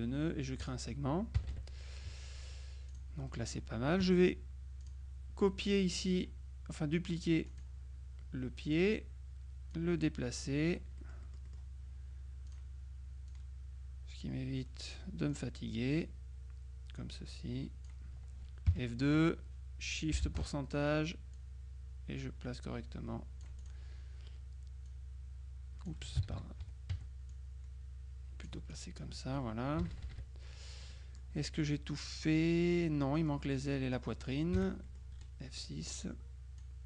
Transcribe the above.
nœud et je crée un segment. Donc là c'est pas mal. Je vais copier ici, enfin dupliquer le pied, le déplacer, ce qui m'évite de me fatiguer, comme ceci. F2, Shift pourcentage, et je place correctement. Oups, pardon. Plutôt placer comme ça, voilà. Est-ce que j'ai tout fait? Non, il manque les ailes et la poitrine. F6.